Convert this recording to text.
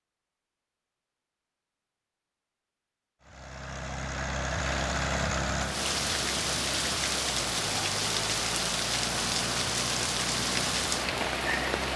(no speech)